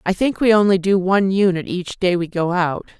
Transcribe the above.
I think we only do 1 unit each day we go out.